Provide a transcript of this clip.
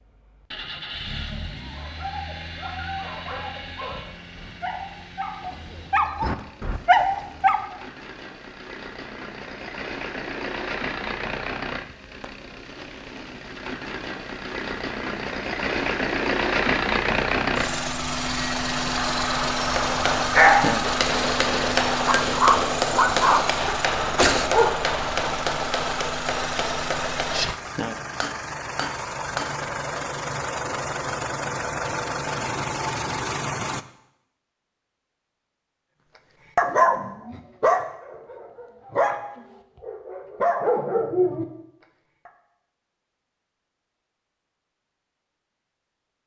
(no speech)